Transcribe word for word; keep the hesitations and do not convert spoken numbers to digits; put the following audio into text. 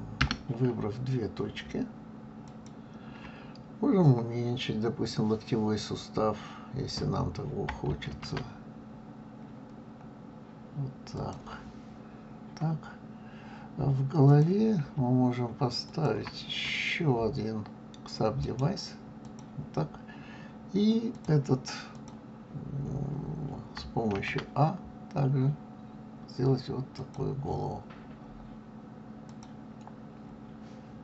Выбрав две точки, можем уменьшить, допустим, локтевой сустав, если нам того хочется. Вот так. Так. А в голове мы можем поставить еще один саб-девайс. Вот так. И этот с помощью А также сделать вот такую голову.